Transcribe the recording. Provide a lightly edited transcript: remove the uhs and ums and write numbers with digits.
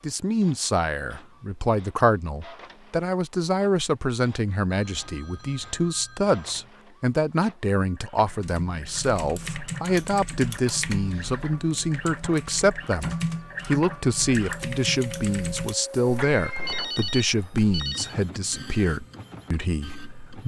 "This means, sire," replied the cardinal, "that I was desirous of presenting Her Majesty with these 2 studs, and that not daring to offer them myself, I adopted this means of inducing her to accept them." He looked to see if the dish of beans was still there. The dish of beans had disappeared. He